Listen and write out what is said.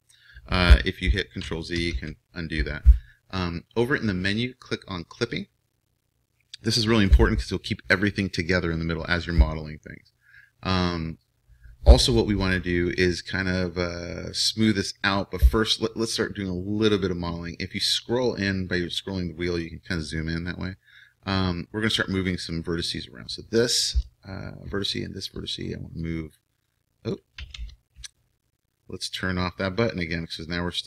If you hit Control-Z, you can undo that. Over in the menu, click on Clipping. This is really important because it'll keep everything together in the middle as you're modeling things. Also, what we want to do is kind of smooth this out, but first let's start doing a little bit of modeling. If you scroll in by scrolling the wheel, you can kind of zoom in that way. We're going to start moving some vertices around. So this vertice and this vertice, I want to move. Oh, let's turn off that button again because now we're still